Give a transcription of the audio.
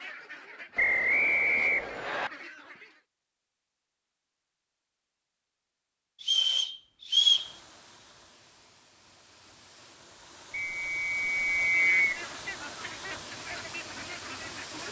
(no speech)